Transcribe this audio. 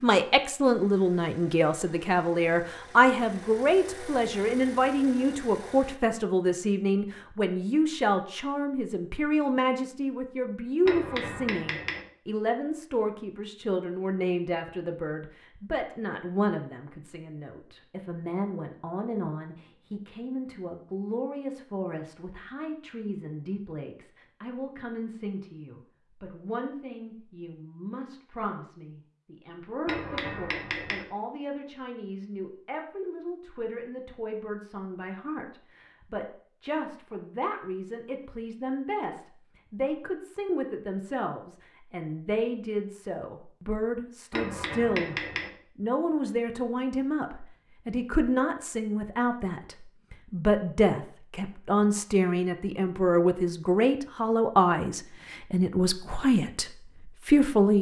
"My excellent little Nightingale," said the Cavalier, "I have great pleasure in inviting you to a court festival this evening, when you shall charm His Imperial Majesty with your beautiful singing." 11 storekeepers' children were named after the bird, but not one of them could sing a note. If a man went on and on, he came into a glorious forest with high trees and deep lakes. "I will come and sing to you, but one thing you must promise me." The Emperor, the court, and all the other Chinese knew every little twitter in the toy bird song by heart, but just for that reason it pleased them best. They could sing with it themselves, and they did so. Bird stood still. No one was there to wind him up, and he could not sing without that. But Death kept on staring at the Emperor with his great hollow eyes, and it was quiet, fearfully